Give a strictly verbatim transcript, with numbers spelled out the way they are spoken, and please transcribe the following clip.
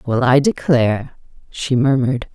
"Well, I declare," she murmured.